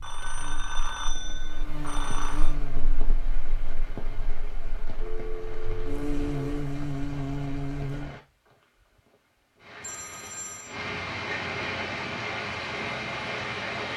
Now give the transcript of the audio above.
(no speech)